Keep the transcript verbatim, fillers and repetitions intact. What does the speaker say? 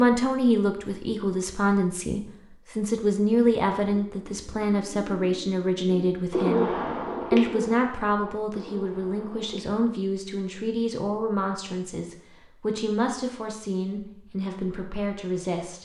Montoni he looked with equal despondency, since it was nearly evident that this plan of separation originated with him, and it was not probable that he would relinquish his own views to entreaties or remonstrances, which he must have foreseen and have been prepared to resist.